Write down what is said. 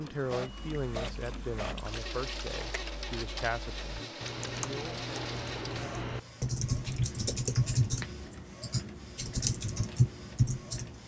momentarily feeling this at dinner on the first day. She was taciturn.